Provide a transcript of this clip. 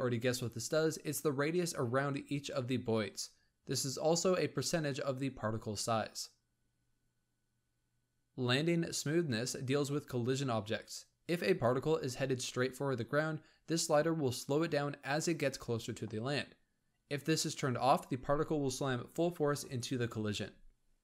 already guessed what this does, it's the radius around each of the Boids. This is also a percentage of the particle size. Landing smoothness deals with collision objects. If a particle is headed straight for the ground, this slider will slow it down as it gets closer to the land. If this is turned off, the particle will slam full force into the collision.